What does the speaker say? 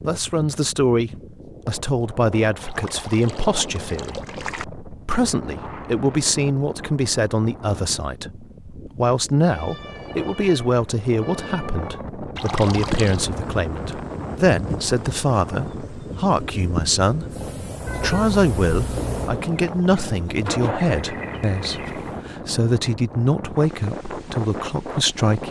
Thus runs the story as told by the advocates for the imposture theory. Presently, it will be seen what can be said on the other side, whilst now it will be as well to hear what happened upon the appearance of the claimant. Then said the father, "Hark you, my son, try as I will, I can get nothing into your head." Yes, so that he did not wake up till the clock was striking